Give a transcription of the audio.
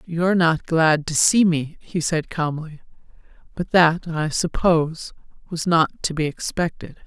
"You're not glad to see me," he said calmly. But that, I suppose, was not to be expected.